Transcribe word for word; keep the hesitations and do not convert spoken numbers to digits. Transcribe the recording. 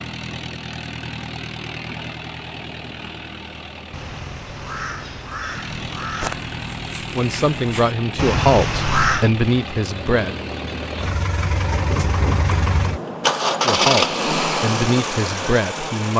When something brought him to a halt, and beneath his bread. To a halt, and beneath his breath he